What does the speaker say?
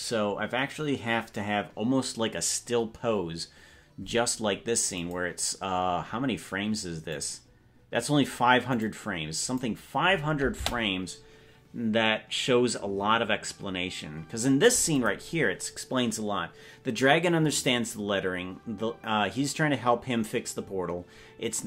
So I've actually have to have almost like a still pose, just like this scene where it's, how many frames is this? That's only 500 frames. Something 500 frames that shows a lot of explanation. Because in this scene right here, it explains a lot. The dragon understands the lettering. He's trying to help him fix the portal. It's